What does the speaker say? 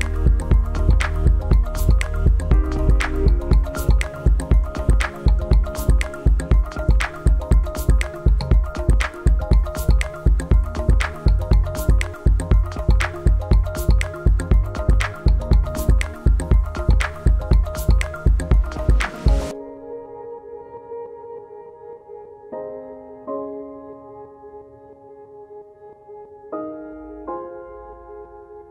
(no speech)